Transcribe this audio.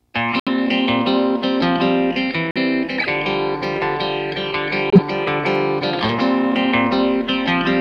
(no speech)